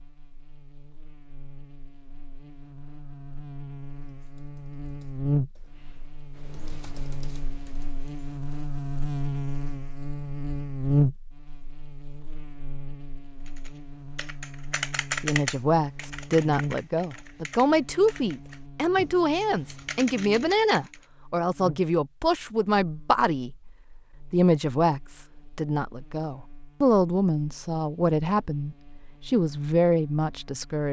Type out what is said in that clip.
The image of wax did not let go. Let go my 2 feet and my 2 hands and give me a banana, or else I'll give you a push with my body. The image of wax did not let go. The old woman saw what had happened. She was very much discouraged.